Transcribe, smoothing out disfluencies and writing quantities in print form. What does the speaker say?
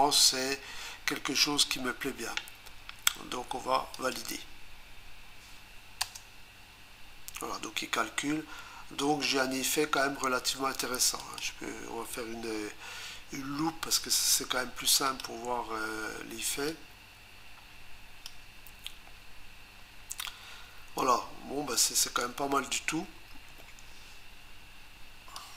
c'est quelque chose qui me plaît bien. Donc on va valider. Voilà, donc il calcule. Donc j'ai un effet quand même relativement intéressant. On va faire une loupe parce que c'est quand même plus simple pour voir l'effet. Voilà, bon bah c'est quand même pas mal du tout.